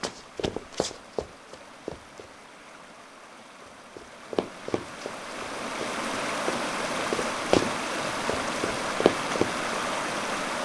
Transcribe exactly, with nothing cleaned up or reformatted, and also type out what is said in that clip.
(no speech)